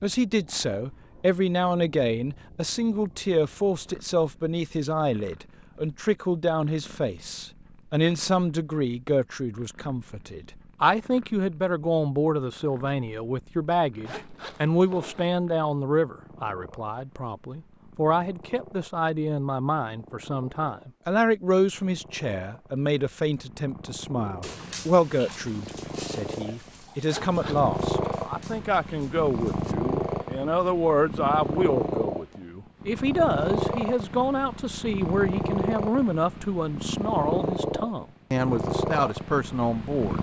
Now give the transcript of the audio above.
As he did so, every now and again a single tear forced itself beneath his eyelid and trickled down his face, and in some degree Gertrude was comforted. "I think you had better go on board of the Sylvania with your baggage, and we will stand down the river," I replied, promptly, for I had kept this idea in my mind for some time. Alaric rose from his chair and made a faint attempt to smile. "Well, Gertrude," said he, "it has come at last." "I think I can go with you. In other words, I will go with you." "If he does, he has gone out to sea where he can have room enough to unsnarl his tongue." And was the stoutest person on board.